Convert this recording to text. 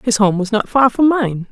His home was not far from mine.